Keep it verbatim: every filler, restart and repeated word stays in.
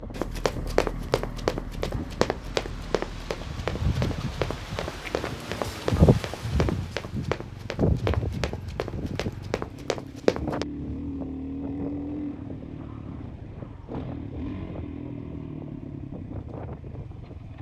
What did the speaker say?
(no speech)